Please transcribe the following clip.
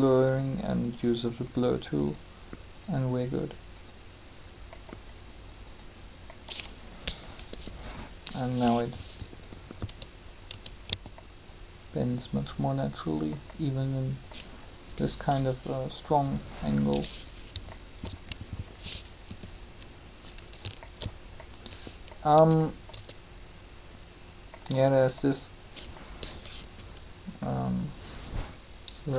blurring and use of the blur tool, and we're good. And now it bends much more naturally, even in this kind of strong angle. Yeah, there's this